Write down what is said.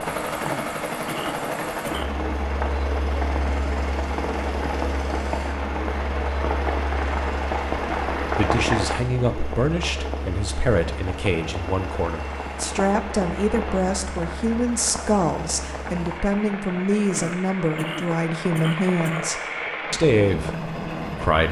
The dishes hanging up burnished, and his parrot in a cage in one corner. Strapped on either breast were human skulls, and depending from these a number of dried human hands. "Stave!" cried